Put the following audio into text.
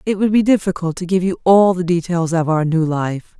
It would be difficult to give you all the details of our new life.